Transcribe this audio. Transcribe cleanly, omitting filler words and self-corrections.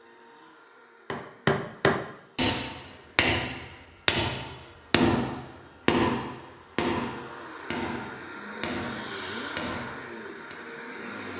(no speech)